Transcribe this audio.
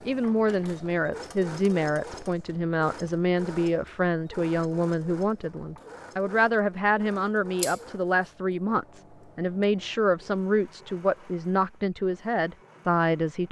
Even more than his merits, his demerits pointed him out as a man to be a friend to a young woman who wanted one. I would rather have had him under me up to the last 3 months, and have made sure of some roots to what is knocked into his head, sighed as he